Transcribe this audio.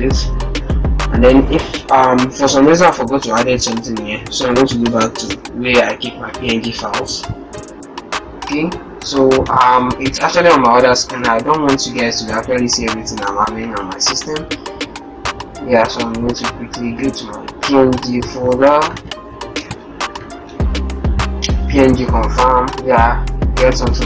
this. And then if for some reason I forgot to add something here, so I'm going to go back to where I keep my PNG files. Okay, so it's actually on my other screen. I don't want you guys to actually see everything I'm having on my system. Yeah, so I'm going to quickly go to my PNG folder, PNG confirm. Yeah, get something